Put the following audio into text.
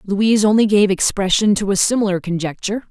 Louise only gave expression to a similar conjecture.